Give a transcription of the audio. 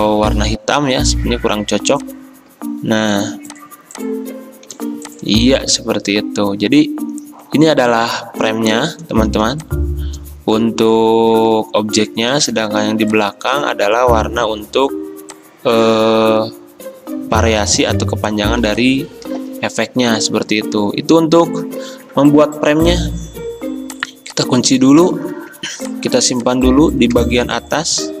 warna hitam ya, ini kurang cocok. Nah, iya seperti itu. Jadi ini adalah frame-nya teman-teman untuk objeknya, sedangkan yang di belakang adalah warna untuk variasi atau kepanjangan dari efeknya, seperti itu. Itu untuk membuat frame-nya. Kita kunci dulu, kita simpan dulu di bagian atas.